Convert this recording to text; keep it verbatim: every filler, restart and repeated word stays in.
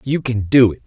You can do it.